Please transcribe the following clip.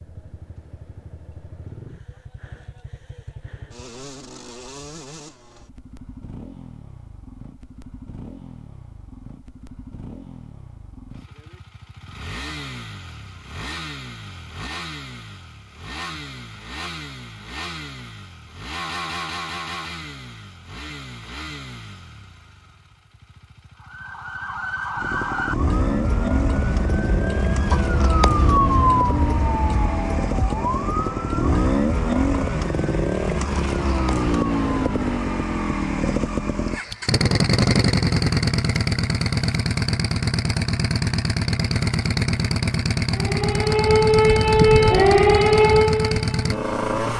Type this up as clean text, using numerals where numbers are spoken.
(no speech)